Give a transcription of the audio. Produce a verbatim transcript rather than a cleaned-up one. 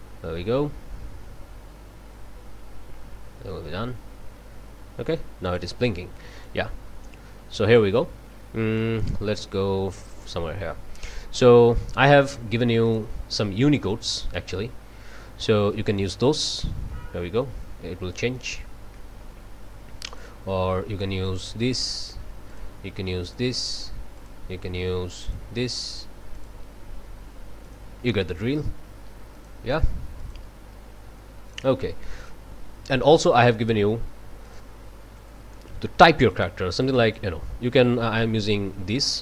There we go. That will be done. Okay, now it is blinking. Yeah. So here we go. Mm, let's go f somewhere here. So I have given you some Unicodes actually. So you can use those. There we go. It will change. Or you can use this. You can use this. You can use this. You get the drill. Yeah. Okay. And also I have given you to type your character, something like, you know, you can uh, I am using this